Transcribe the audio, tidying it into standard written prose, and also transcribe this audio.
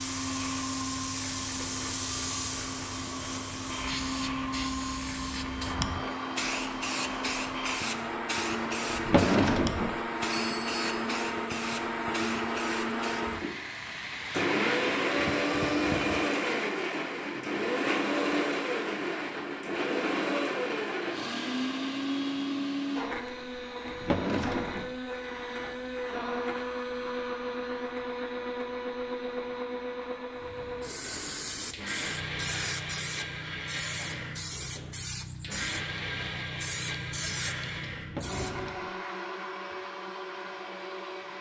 (no speech)